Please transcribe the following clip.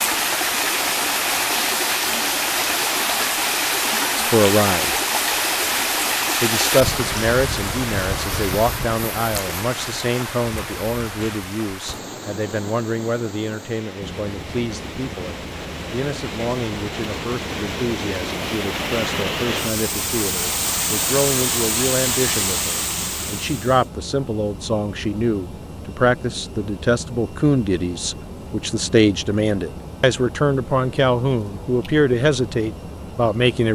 for a ride. They discussed its merits and demerits as they walked down the aisle in much the same tone that the owners would have used had they been wondering whether the entertainment was going to please the people. The innocent longing which in a burst of enthusiasm she had expressed that first night at the theater was growing into a real ambition with her, and she dropped the simple old song she knew to practice the detestable coon ditties which the stage demanded. Eyes were turned upon Calhoun, who appeared to hesitate about making a